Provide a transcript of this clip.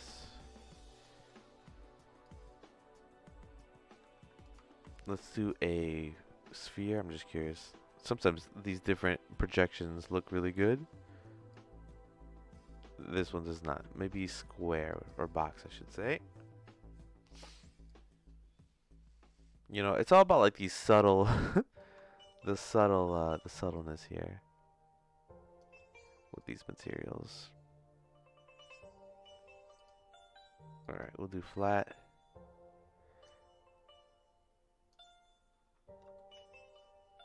Let's do a sphere. I'm just curious. Sometimes these different projections look really good. This one does not. Maybe square or box, I should say. You know, it's all about like these subtle, the subtleness here with these materials. All right, we'll do flat.